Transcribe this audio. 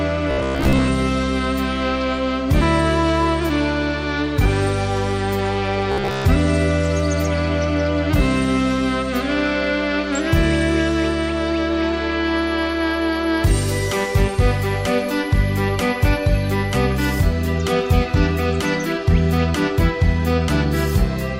(no speech)